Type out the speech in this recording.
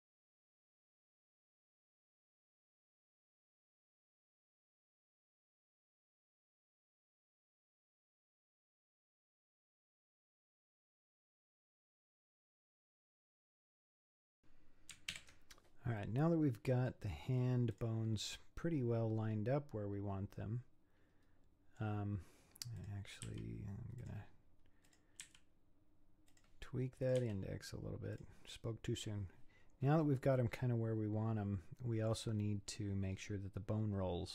All right, now that we've got the hand bones pretty well lined up where we want them, actually I'm gonna tweak that index a little bit. Spoke too soon. Now that we've got them kind of where we want them, we also need to make sure that the bone rolls